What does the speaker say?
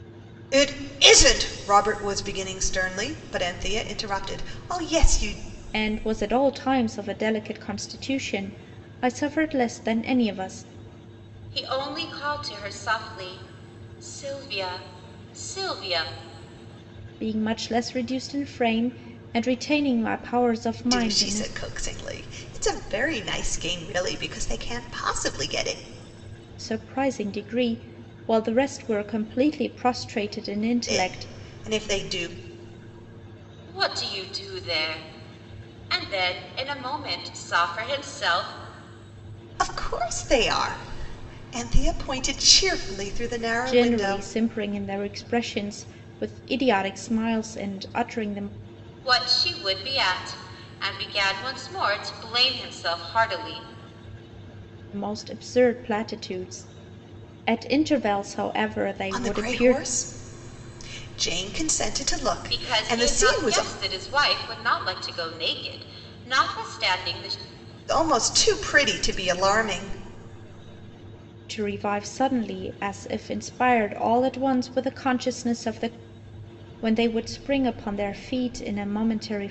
"It isn't," Robert was beginning sternly, but Anthea interrupted. "Oh, yes, you " and was at all times of a delicate constitution. I suffered less than any of us. He only called to her softly, "Sylvia, Sylvia." Being much less reduced in frame, and retaining my powers of mind. She said coaxingly. "It's a very nice game, really, because they can't possibly get it." Surprising degree, while the rest were completely prostrated in intellect. And if they do? "What do you do there?" And then, in a moment, saw for himself. "Of course they are." Anthea pointed cheerfully through the narrow window. Generally simpering in their expressions, with idiotic smiles, and uttering them what she would be at, and began once more to blame himself heartily. Most absurd platitudes. At intervals, however, they would appear. On the gray horse? Jane consented to look, because and the scene was that his wife would not like to go naked, notwithstanding the almost too pretty to be alarming. To revive suddenly, as if inspired all at once with a consciousness of the when they would spring upon their feet in a momentary